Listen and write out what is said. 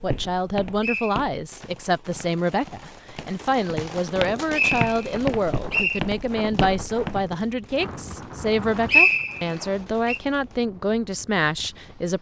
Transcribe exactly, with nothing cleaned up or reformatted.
What child had wonderful eyes, except the same Rebecca? And finally, was there ever a child in the world who could make a man buy soap by the hundred cakes, save Rebecca? Answered, though I cannot think going to smash is a